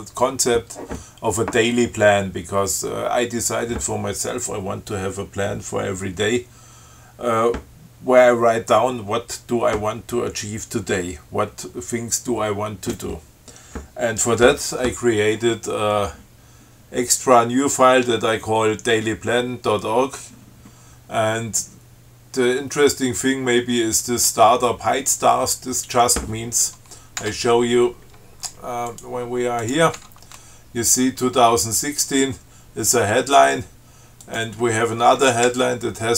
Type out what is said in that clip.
concept of a daily plan, because I decided for myself I want to have a plan for every day where I write down what do I want to achieve today, what things do I want to do. And for that I created an extra new file that I call dailyplan.org. And the interesting thing maybe is this startup hide stars. This just means I show you when we are here, you see 2016 is a headline, and we have another headline that has